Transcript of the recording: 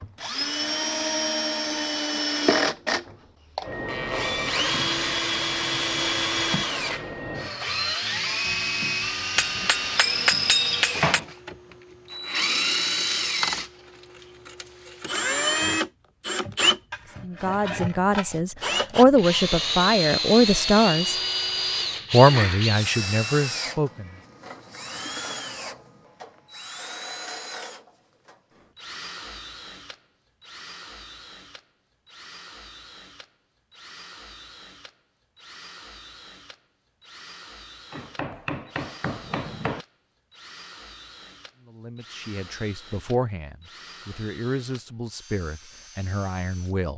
Gods and goddesses, or the worship of fire, or the stars. Formerly I should never have spoken. The limits she had traced beforehand, with her irresistible spirit and her iron will.